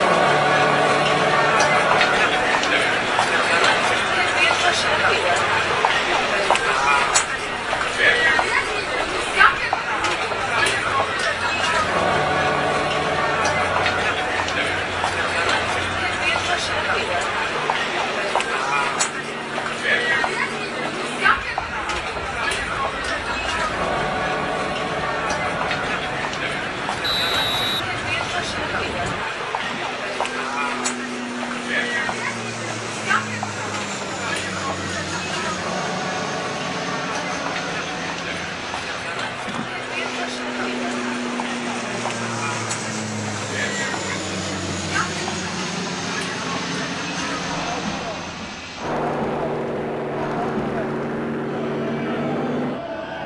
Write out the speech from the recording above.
(no speech)